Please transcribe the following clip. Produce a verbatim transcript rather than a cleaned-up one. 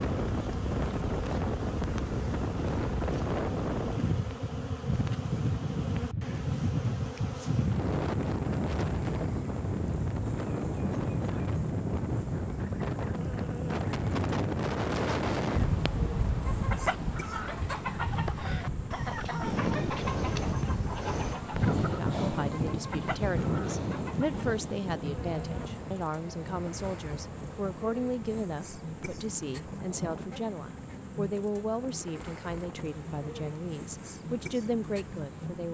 Fighting in disputed territories, and at first they had the advantage. Men-at-arms and common soldiers were accordingly given up, put to sea, and sailed for Genoa, where they were well received and kindly treated by the Genoese, which did them great good, for they